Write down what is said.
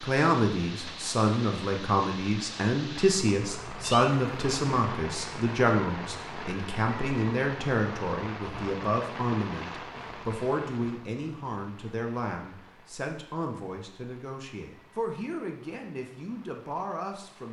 Cleomenes, son of Lycomedes, and Tisias, son of Tisimachus, the generals, encamping in their territory with the above armament, before doing any harm to their land, sent envoys to negotiate. For here again, if you debar us from